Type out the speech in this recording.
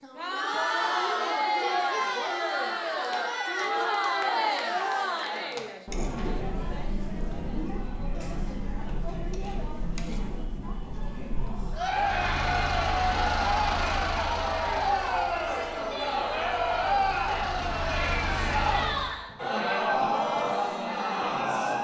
(no speech)